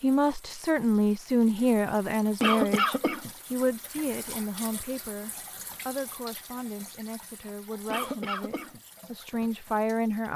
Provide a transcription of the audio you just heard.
He must certainly soon hear of Anna's marriage. He would see it in the home paper. Other correspondents in Exeter would write him of it. The strange fire in her